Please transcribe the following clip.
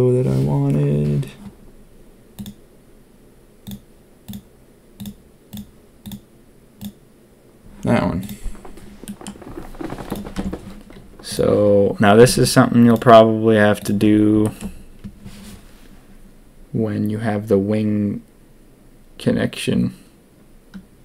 that I wanted. That one. So now this is something you'll probably have to do when you have the wing connection.